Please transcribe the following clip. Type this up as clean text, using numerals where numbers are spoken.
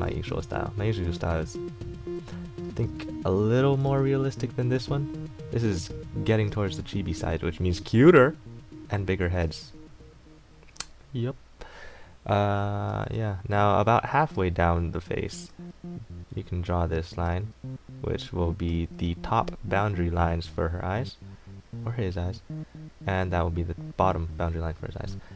my usual style. My usual style is, I think, a little more realistic than this one. This is getting towards the chibi side, which means cuter and bigger heads. Yep. Yeah, now about halfway down the face, you can draw this line, which will be the top boundary lines for her eyes, or his eyes, and that will be the bottom boundary line for his eyes.